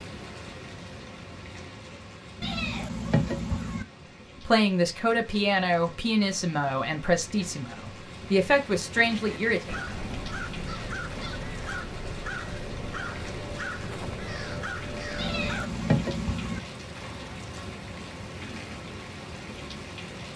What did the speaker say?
Playing this coda piano, pianissimo, and prestissimo. The effect was strangely irritating.